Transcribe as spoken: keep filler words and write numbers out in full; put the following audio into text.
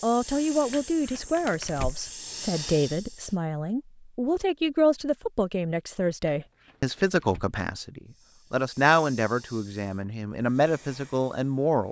"I'll tell you what we'll do to square ourselves," said David, smiling. "We'll take you girls to the football game next Thursday." His physical capacity, let us now endeavor to examine him in a metaphysical and moral